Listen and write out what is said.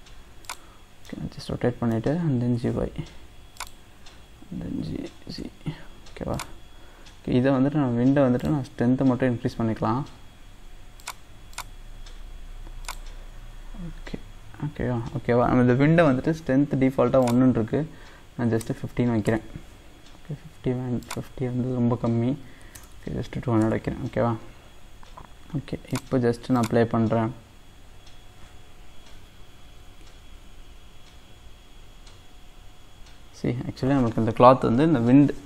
just rotate பண்ணிட்டு and then gy and then g ஓகேவா இதை வந்துட்டு நான் விண்டோ வந்துட்டு நான் ஸ்ட்ரென்த்தை மட்டும் இன்க்ரீஸ் பண்ணிக்கலாம் ஓகேவா நம்ம இந்த விண்டோ வந்துட்டு ஸ்ட்ரென்த் டிஃபால்ட்டாக 1 இருக்குது நான் ஜஸ்ட்டு 15 வைக்கிறேன் ஓகே 50 வந்து ரொம்ப கம்மி ஓகே ஜஸ்ட்டு 200 வைக்கிறேன் ஓகேவா ஓகே இப்போ ஜஸ்ட்டு நான் ப்ளே பண்ணுறேன் ஆக்சுவலி நம்மளுக்கு இந்த கிளாத் வந்து இந்த விண்ட்